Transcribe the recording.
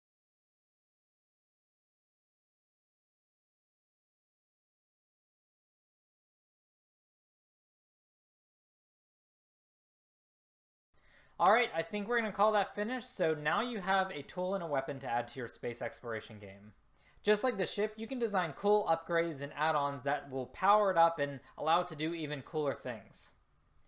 All right, I think we're going to call that finished. So now you have a tool and a weapon to add to your space exploration game. Just like the ship, you can design cool upgrades and add-ons that will power it up and allow it to do even cooler things.